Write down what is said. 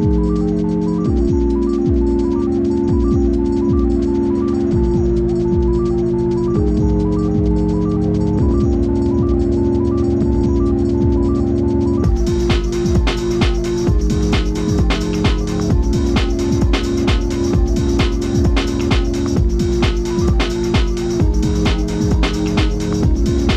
(no speech)